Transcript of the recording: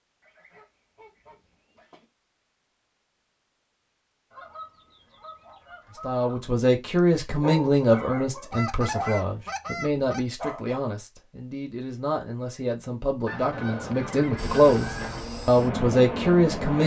Style which was a curious commingling of earnest and persiflage. It may not be strictly honest. Indeed, it is not, unless he had some public documents mixed in with the clothes. Which was a curious commingling